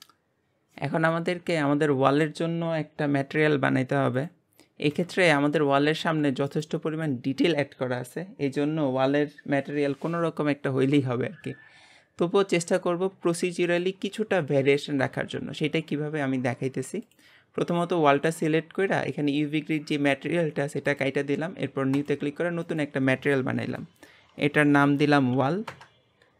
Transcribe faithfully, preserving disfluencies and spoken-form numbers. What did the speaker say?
এখন আমাদেরকে আমাদের ওয়ালের জন্য একটা ম্যাটেরিয়াল বানাইতে হবে। এই ক্ষেত্রে আমাদের ওয়ালের সামনে যথেষ্ট পরিমাণ ডিটেল অ্যাড করা আছে, এই জন্য ওয়ালের ম্যাটেরিয়াল কোনো রকম একটা হইলেই হবে আর কি। তবুও চেষ্টা করব প্রসিজিউরালি কিছুটা ভ্যারিয়েশন রাখার জন্য। সেটা কিভাবে আমি দেখাইতেছি। প্রথমত ওয়ালটা সিলেক্ট করে এখানে ইউভি গ্রিড যে ম্যাটেরিয়ালটা সেটা কাইটা দিলাম, এরপর নিউতে ক্লিক করে নতুন একটা ম্যাটেরিয়াল বানাইলাম। এটার নাম দিলাম ওয়াল।